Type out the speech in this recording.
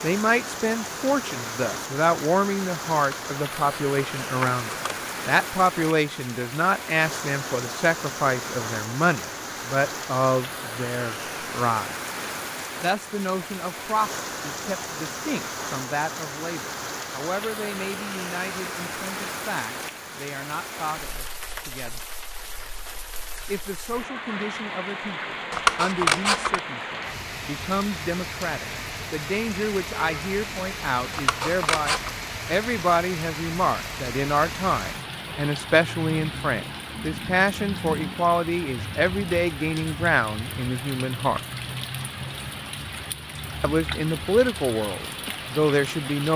They might spend fortunes thus without warming the heart of the population around them. That population does not ask them for the sacrifice of their money, but of their pride. Thus the notion of profit is kept distinct from that of labor. However they may be united in point of fact, they are not thought of together. If the social condition of a people, under these circumstances, becomes democratic, the danger which I here point out is thereby. Everybody has remarked that in our time, and especially in France, this passion for equality is every day gaining ground in the human heart. Established in the political world, though there should be no